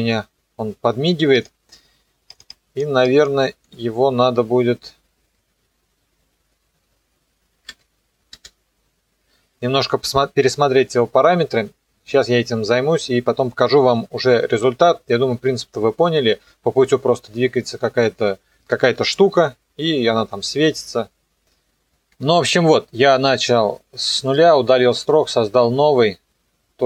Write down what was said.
меня он подмигивает. И, наверное, его надо будет немножко пересмотреть его параметры. Сейчас я этим займусь и потом покажу вам уже результат. Я думаю, принцип-то вы поняли. По путю просто двигается какая-то штука, и она там светится. Ну, в общем, вот, я начал с нуля, удалил строк, создал новый.